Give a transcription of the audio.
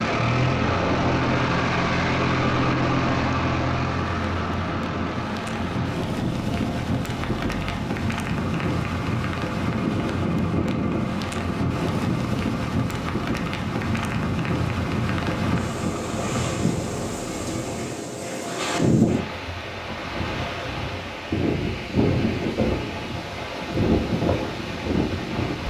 (no speech)